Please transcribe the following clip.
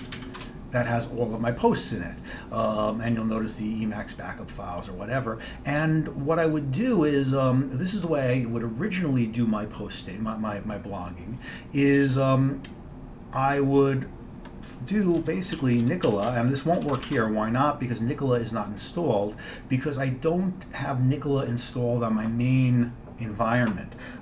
that has all of my posts in it. And you'll notice the Emacs backup files or whatever. And what I would do is, this is the way I would originally do my posting, my blogging, is I would do basically Nicola, and this won't work here. Why not? Because Nicola is not installed, because I don't have Nicola installed on my main environment.